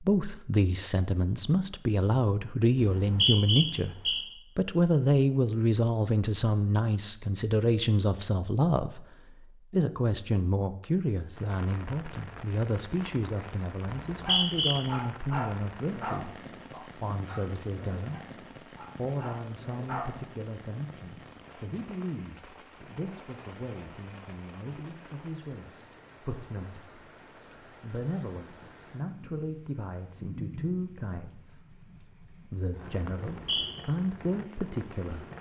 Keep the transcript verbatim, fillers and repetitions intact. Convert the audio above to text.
Both these sentiments must be allowed real in human nature, but whether they will resolve into some nice considerations of self-love is a question more curious than important. The other species of benevolence is founded on an opinion of virtue, on services done, or on some particular connections. For he believed this was the way to become the noblest of his race. Footnote: benevolence naturally divides into two kinds, the general and the particular.